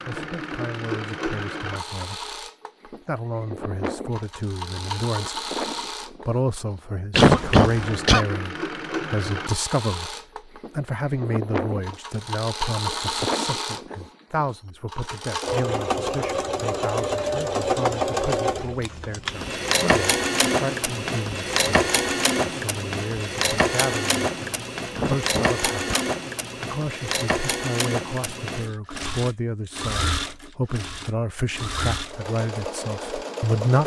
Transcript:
The swift kind words of praise to my father, not alone for his fortitude and endurance, but also for his courageous daring as a discoverer, and for having made the voyage that now promised a successful end. Thousands were put to death, merely on suspicion, and thousands were thrown into prison to await their turn. So many years of gathering, first on the path, cautiously picked my way across the berg toward the other side, hoping that our fishing craft that righted itself would not